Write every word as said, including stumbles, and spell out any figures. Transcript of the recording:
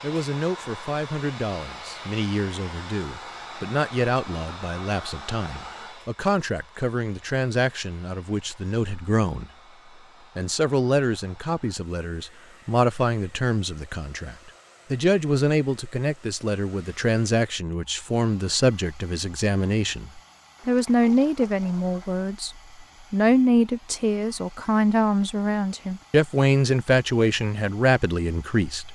There was a note for five hundred dollars, many years overdue, but not yet outlawed by lapse of time. A contract covering the transaction out of which the note had grown, and several letters and copies of letters modifying the terms of the contract. The judge was unable to connect this letter with the transaction which formed the subject of his examination. There was no need of any more words, no need of tears or kind arms around him. Jeff Wayne's infatuation had rapidly increased.